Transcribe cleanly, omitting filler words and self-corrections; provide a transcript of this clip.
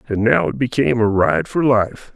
and now it became a ride for life.